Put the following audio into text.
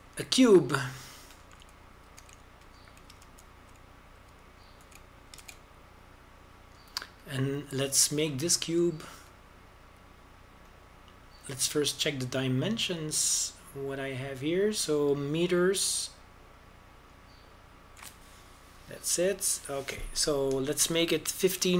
A cube. And let's make this cube. Let's first check the dimensions, what I have here. So meters. That's it. Okay, so let's make it 15